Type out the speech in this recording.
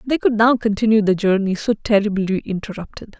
They could now continue the journey so terribly interrupted.